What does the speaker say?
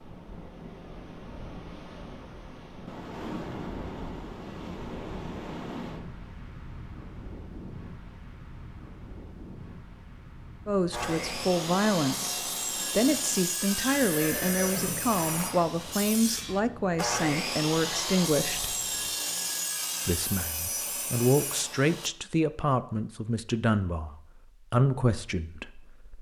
To its full violence. Then it ceased entirely, and there was a calm, while the flames likewise sank and were extinguished. This man, and walked straight to the apartments of Mr. Dunbar, unquestioned,